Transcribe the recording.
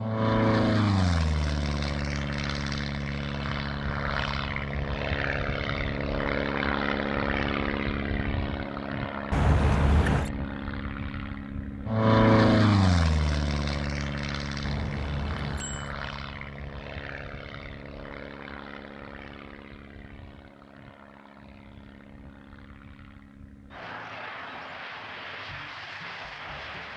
(no speech)